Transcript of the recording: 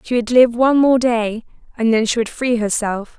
She would live one more day, and then she would free herself.